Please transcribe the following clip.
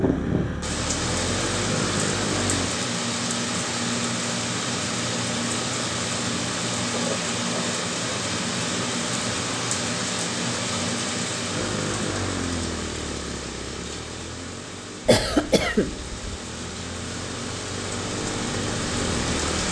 (no speech)